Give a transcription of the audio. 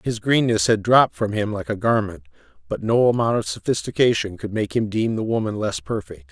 His greenness had dropped from him like a garment, but no amount of sophistication could make him deem the woman less perfect.